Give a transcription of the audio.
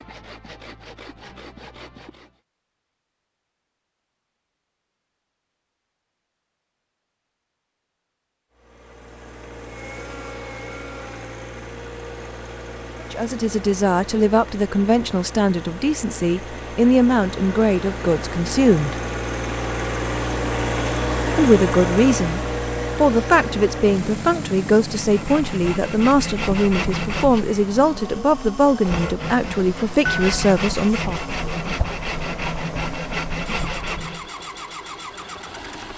As it is a desire to live up to the conventional standard of decency in the amount and grade of goods consumed. And with a good reason, for the fact of its being perfunctory goes to say pointedly that the master for whom it is performed is exalted above the vulgar need of actually proficuous service on the part.